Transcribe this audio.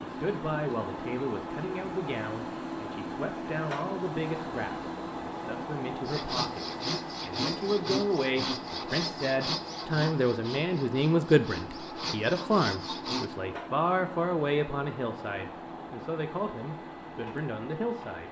stood by while the tailor was cutting out the gown, and she swept down all the biggest scraps, stuffed them into her pocket, and when she was going away, the Prince said: "Time there was a man whose name was Gudbrand. He had a farm, which lay far, far away upon a hillside, and so they called him Gudbrand on the Hillside.